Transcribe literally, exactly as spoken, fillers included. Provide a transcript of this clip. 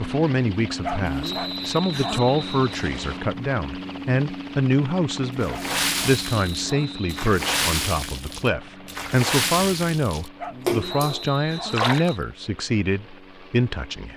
Before many weeks have passed, some of the tall fir trees are cut down and a new house is built, this time safely perched on top of the cliff. And so far as I know, the frost giants have never succeeded in touching it.